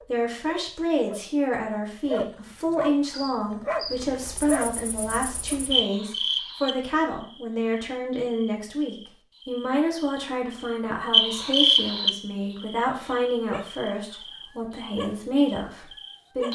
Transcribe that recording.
There are fresh blades here at our feet, a full inch long, which have sprung up in the last 2 days for the cattle when they are turned in next week. You might as well try to find out how this hayfield was made without finding out first what the hay is made of.